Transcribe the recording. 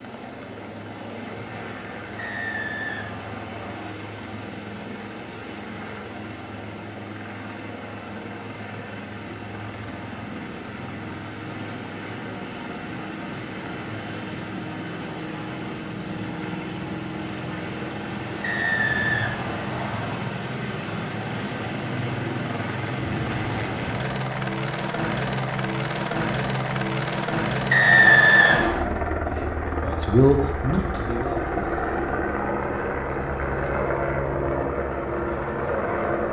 Will not to be welcome.